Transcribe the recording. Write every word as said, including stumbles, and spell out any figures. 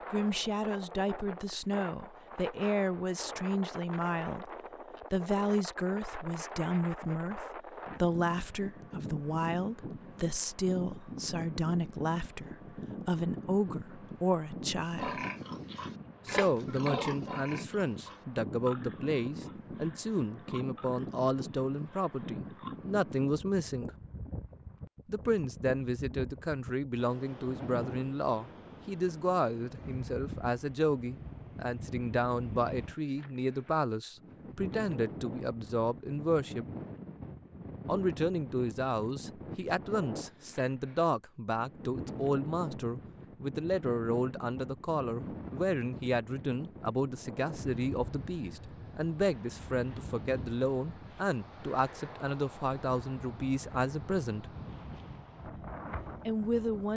Grim shadows diapered the snow, the air was strangely mild, The valley's girth was dumb with mirth, the laughter of the wild, The still, sardonic laughter of an ogre or a child. So the merchant and his friends dug about the place and soon came upon all the stolen property. Nothing was missing. The prince then visited the country belonging to his brother-in-law. He disguised himself as a jogi and sitting down by a tree near the palace, pretended to be absorbed in worship. On returning to his house, he at once sent the dog back to its old master with a letter rolled under the collar, wherein he had written about the sagacity of the beast and begged his friend to forget the loan and to accept another five thousand rupees as a present. And with a